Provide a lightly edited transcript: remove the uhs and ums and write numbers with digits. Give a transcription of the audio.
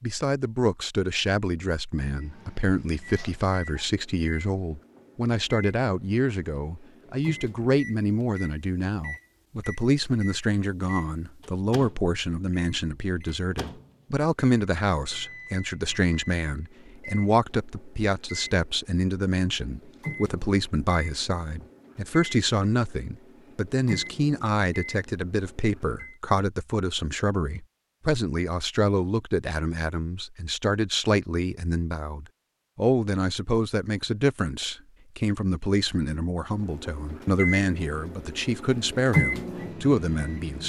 Beside the brook stood a shabbily dressed man, apparently 55 or 60 years old. When I started out years ago, I used a great many more than I do now. With the policeman and the stranger gone, the lower portion of the mansion appeared deserted. "But I'll come into the house," answered the strange man, and walked up the piazza steps and into the mansion, with the policeman by his side. At first he saw nothing, but then his keen eye detected a bit of paper caught at the foot of some shrubbery. Presently Ostrello looked at Adam Adams and started slightly and then bowed. "Oh, then I suppose that makes a difference," came from the policeman in a more humble tone. "Another man here, but the chief couldn't spare him," two of the men being